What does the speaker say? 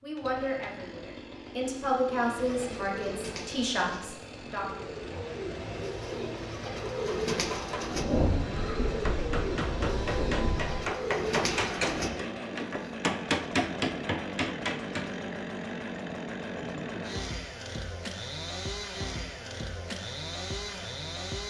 We wander everywhere, into public houses, markets, tea shops, doctors.